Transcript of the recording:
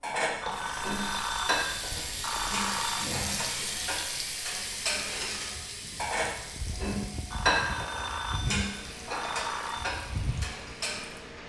(no speech)